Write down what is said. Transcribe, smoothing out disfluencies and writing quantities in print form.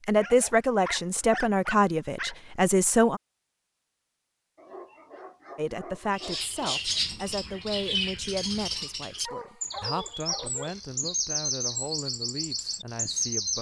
And at this recollection Stepan Arkadyevitch, as is so at the fact itself as at the way in which he had met his wife's words. I hopped up and went and looked out at a hole in the leaves, and I see a